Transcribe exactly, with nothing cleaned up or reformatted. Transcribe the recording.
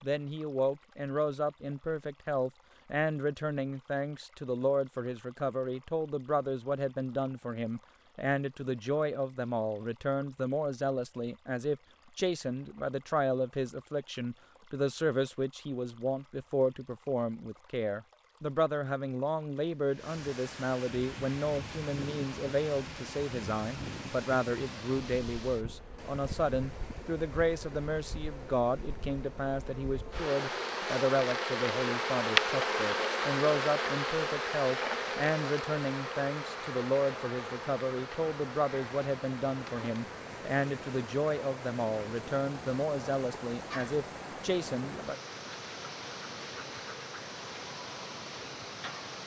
Then he awoke, and rose up in perfect health, and, returning thanks to the Lord for his recovery, told the brothers what had been done for him, and, to the joy of them all, returned the more zealously, as if chastened by the trial of his affliction, to the service which he was wont before to perform with care. The brother having long labored under this malady, when no human means availed to save his eye, but rather it grew daily worse, on a sudden, through the grace of the mercy of God, it came to pass that he was cured by the relics of the Holy Father Cuthbert, and rose up in perfect health, and, returning thanks to the Lord for his recovery, told the brothers what had been done for him, and, to the joy of them all, returned the more zealously, as if chastened by